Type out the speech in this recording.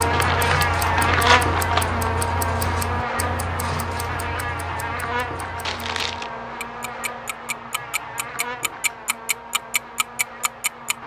(no speech)